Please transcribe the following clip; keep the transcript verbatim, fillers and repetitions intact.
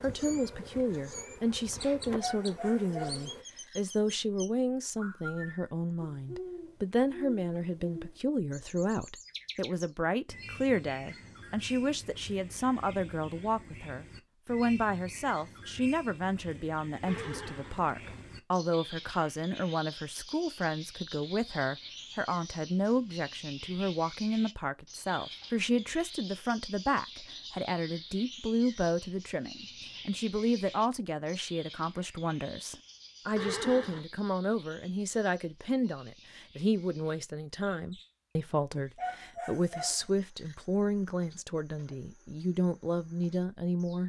Her tone was peculiar, and she spoke in a sort of brooding way, as though she were weighing something in her own mind. But then her manner had been peculiar throughout. It was a bright, clear day, and she wished that she had some other girl to walk with her, for when by herself, she never ventured beyond the entrance to the park. Although if her cousin or one of her school friends could go with her, her aunt had no objection to her walking in the park itself, for she had twisted the front to the back, had added a deep blue bow to the trimming, and she believed that altogether she had accomplished wonders. I just told him to come on over, and he said I could depend on it, that he wouldn't waste any time. He faltered, but with a swift, imploring glance toward Dundee. You don't love Nita any more?